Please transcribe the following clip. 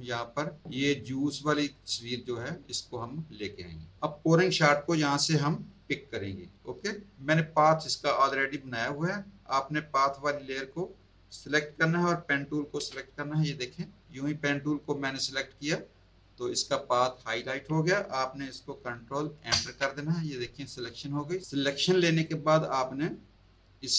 यहाँ पर ये जूस वाली तस्वीर जो है इसको हम लेके आएंगे। अब पोरिंग शार्ट को यहाँ से हम पिक करेंगे। ओके, मैंने पाथ इसका ऑलरेडी बनाया हुआ है। आपने पाथ वाली लेयर को सिलेक्ट करना है और पेन टूल को सिलेक्ट करना है। ये देखें, यूं ही पेन टूल को मैंने सिलेक्ट किया तो इसका पाथ हाईलाइट हो गया। आपने इसको कंट्रोल एंटर कर देना है। ये देखिए सिलेक्शन हो गई। सिलेक्शन लेने के बाद आपने